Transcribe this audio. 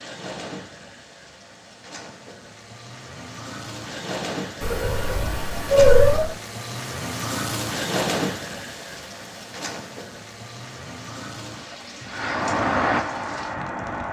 (no speech)